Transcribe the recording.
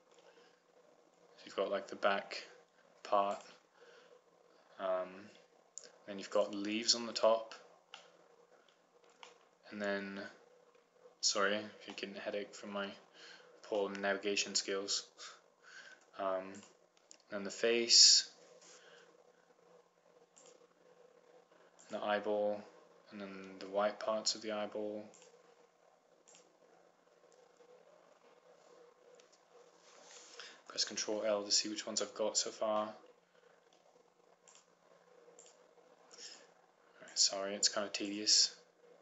You've got like the back part, then you've got leaves on the top, and then, sorry if you're getting a headache from my poor navigation skills, then the face, and the eyeball, and then the white parts of the eyeball, press Ctrl L to see which ones I've got so far. Sorry, it's kind of tedious.